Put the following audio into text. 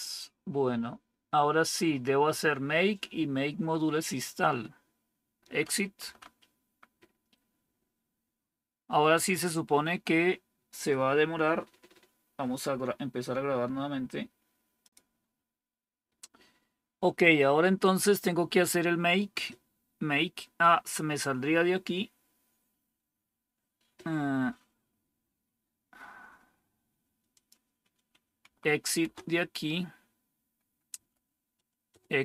Bueno, ahora sí, debo hacer make y make modules install. Exit. Ahora sí se supone que se va a demorar. Vamos a empezar a grabar nuevamente. Ok, ahora entonces tengo que hacer el make. Se me saldría de aquí. Exit de aquí.